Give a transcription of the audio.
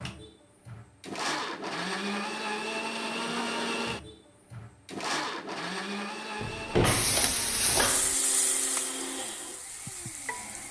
(no speech)